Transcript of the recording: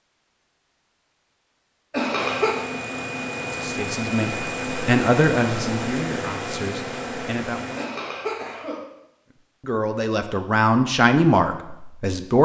statesmen, and other of his inferior officers in about girl, they left a round, shiny mark as